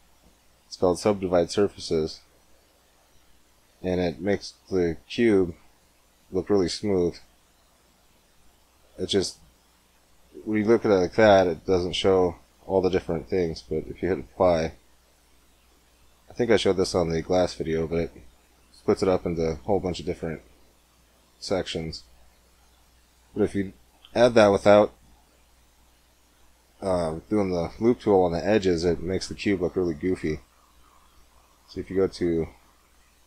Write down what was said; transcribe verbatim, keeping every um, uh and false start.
It's called Subdivide Surfaces, and it makes the cube look really smooth. It just, when you look at it like that, it doesn't show all the different things, but if you hit apply, I think I showed this on the glass video, but it splits it up into a whole bunch of different sections. But if you add that without uh, doing the loop tool on the edges, it makes the cube look really goofy. So if you go to